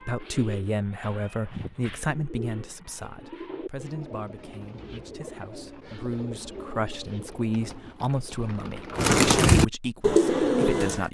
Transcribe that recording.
About 2 a.m., however, the excitement began to subside. President Barbicane reached his house, bruised, crushed, and squeezed almost to a mummy, which equals, if it does not